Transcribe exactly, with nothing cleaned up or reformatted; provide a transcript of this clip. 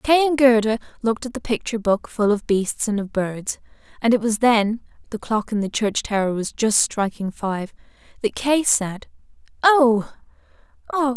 Kay and Gerda looked at the picture book full of beasts and of birds, and it was then, the clock in the church tower was just striking five, that Kay said, "Oh, oh,